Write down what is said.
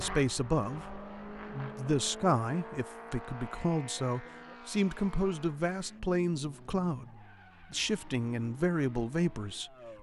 space above. The sky, if it could be called so, seemed composed of vast plains of cloud, shifting and variable vapors,